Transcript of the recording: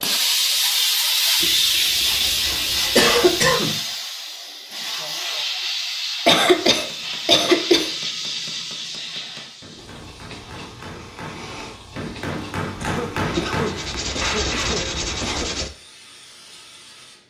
(no speech)